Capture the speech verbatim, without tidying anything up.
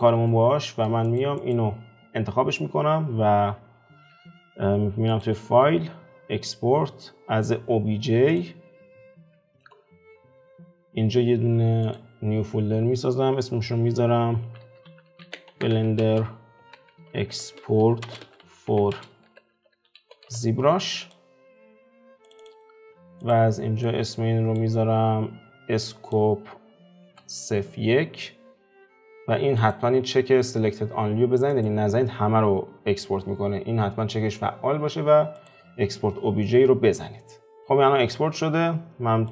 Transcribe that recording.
کارمون باش و من میام اینو انتخابش میکنم و میرم توی فایل اکسپورت از او بی جی. اینجا یه دونه نیو فولدر میسازم، اسمش رو میذارم بلندر اکسپورت فور زیبراش و از اینجا اسم این رو میذارم اسکوپ صف یک و این حتما این چک سلکتد آنلی رو بزنید، یعنی نزنید همه رو اکسپورت میکنه، این حتما چکش فعال باشه و اکسپورت او بی جی رو بزنید. خب الان اکسپورت شده، من